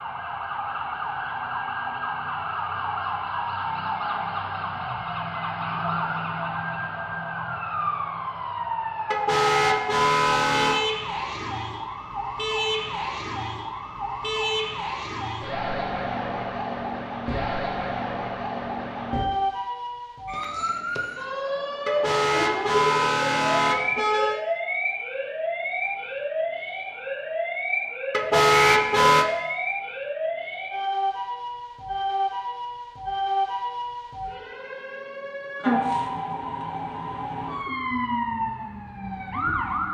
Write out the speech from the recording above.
(no speech)